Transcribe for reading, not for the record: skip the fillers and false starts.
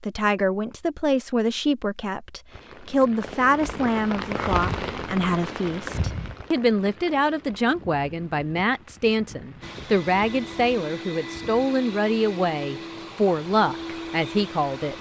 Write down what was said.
The tiger went to the place where the sheep were kept, killed the fattest lamb of the flock, and had a feast. He had been lifted out of the junk wagon by Matt Stanton, the ragged sailor who had stolen Ruddy away for luck, as he called it.